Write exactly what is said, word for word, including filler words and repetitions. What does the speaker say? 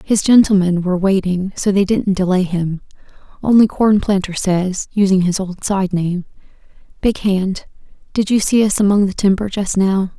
His gentlemen were waiting, so they didn't delay him. Only Cornplanter says, using his old side name, "Big Hand, did you see us among the timber just now?"